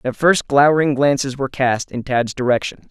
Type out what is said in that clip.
At first, glowering glances were cast in Tad's direction.